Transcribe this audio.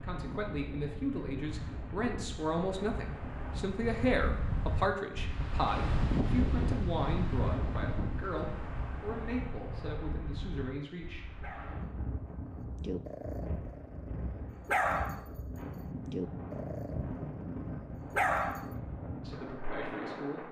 Consequently, in the feudal ages, rents were almost nothing. Simply a hare, a partridge, a pie, a few pints of wine brought by a girl, or a maypole set up within the suzerain's reach. So the perpetual school